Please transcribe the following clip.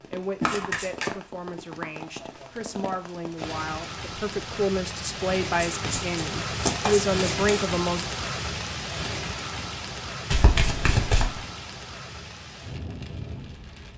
and went through the bits performance arranged, Chris marveling the while at the perfect coolness displayed by his companion, who was on the brink of a most